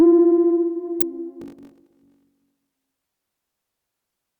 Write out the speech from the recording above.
(no speech)